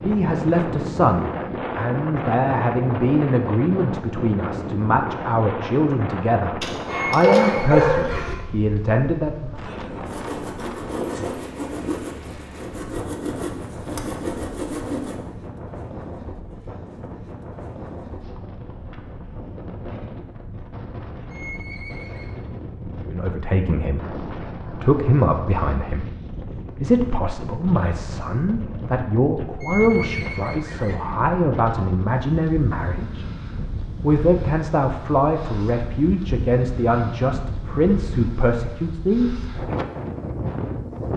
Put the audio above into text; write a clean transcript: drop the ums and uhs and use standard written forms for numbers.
He has left a son, and there having been an agreement between us to match our children together, I am persuaded he intended that... overtaking him, took him up behind him. Is it possible, my son, that your quarrel should rise so high about an imaginary marriage? Whither canst thou fly for refuge against the unjust prince who persecutes thee?